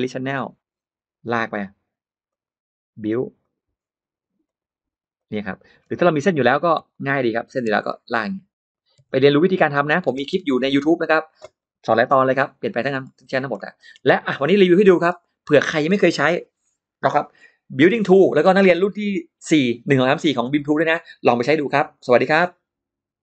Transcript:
channel ลากไป build นี่ครับหรือถ้าเรามีเส้นอยู่แล้วก็ง่ายดีครับเส้นอยู่แล้วก็ลากไปเรียนรู้วิธีการทำนะผมมีคลิปอยู่ใน YouTube นะครับสอนหลายตอนเลยครับเปลี่ยนไปทั้งนั้นทั้งหมดและวันนี้รีวิวให้ดูครับเผื่อใครยังไม่เคยใช้นะครับ building tool แล้วก็นักเรียนรุ่นที่4 1 2 3 4ของ BIM tool ด้วยนะลองไปใช้ดูครับสวัสดีครับ